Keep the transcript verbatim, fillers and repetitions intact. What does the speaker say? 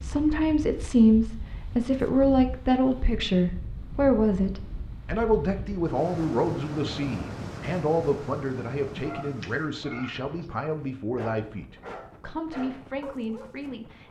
Sometimes it seems as if it were like that old picture. Where was it? And I will deck thee with all the robes of the sea, and all the plunder that I have taken in rare cities shall be piled before thy feet. Come to me frankly and freely,